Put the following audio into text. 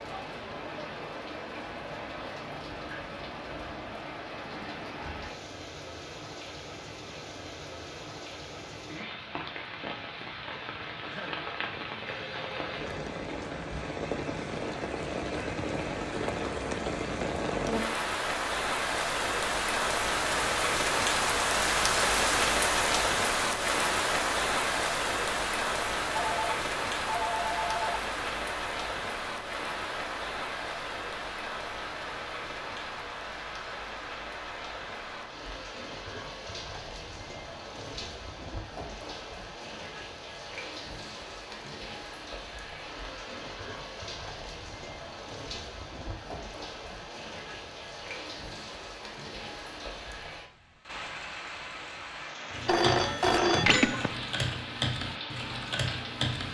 (no speech)